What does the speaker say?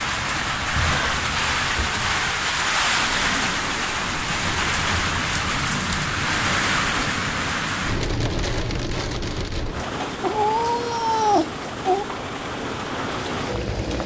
(no speech)